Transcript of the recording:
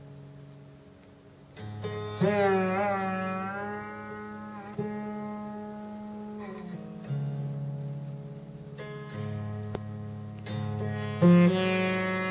(no speech)